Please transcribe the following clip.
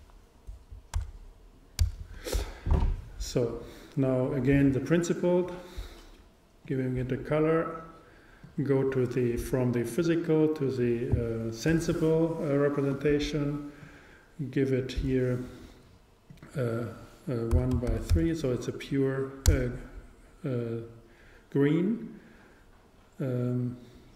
So now again the principled, giving it a color, go to from the physical to the sensible representation, give it here 1/3, so it's a pure green.